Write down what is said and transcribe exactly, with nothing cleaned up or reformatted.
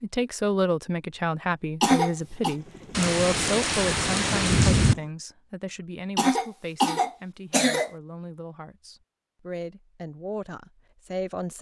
It takes so little to make a child happy that it is a pity, in a world so full of sunshine and pleasant things, that there should be any wistful faces, empty hands, or lonely little hearts. Bread and water. Save on